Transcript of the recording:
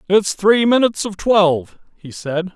"It's 3 minutes of 12, he said.